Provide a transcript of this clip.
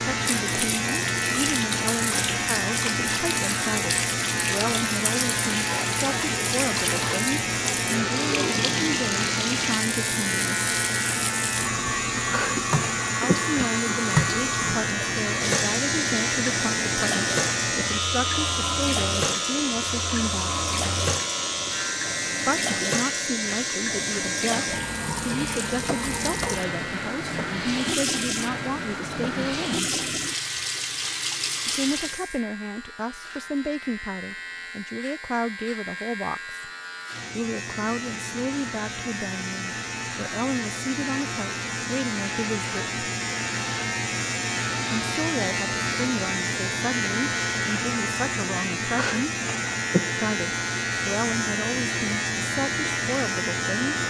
affection between them, Edie and Ellen like Charles had been quite one-sided, for Ellen had always seemed selfish, spoiled little things, and Julia was looking in any signs of tenderness. Allison landed them at a Greek department store and guided his aunt to the trunk department with instructions to stay there until he and Leslie came back. But it did not seem likely that you would object, so you suggested yourself that I rent the house, and you said you did not want me to stay here alone. She came with a cup in her hand to ask for some baking powder, and Julia Cloud gave her the whole box. Julia Cloud went slowly back to the dining room, where Ellen was seated on a couch, waiting like a visitor. I'm sorry I had to spring you on you so suddenly, and give you such a wrong impression. Excited, for Ellen had always been such a spoiled little thing,